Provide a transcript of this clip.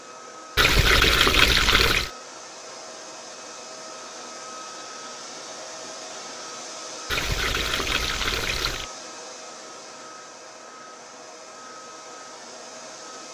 (no speech)